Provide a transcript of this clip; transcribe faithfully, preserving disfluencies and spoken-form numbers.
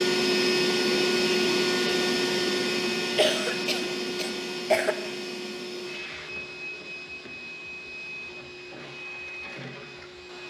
(no speech)